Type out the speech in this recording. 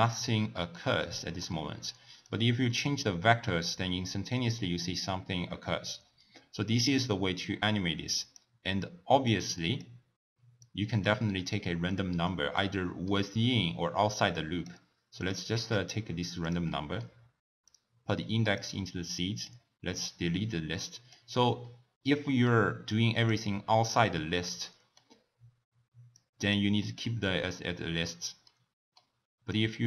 nothing occurs at this moment. But if you change the vectors, then instantaneously you see something occurs. So this is the way to animate this. And obviously, you can definitely take a random number either within or outside the loop. So let's just take this random number, put the index into the seeds. Let's delete the list. So if you're doing everything outside the list, then you need to keep the as at the list. But if you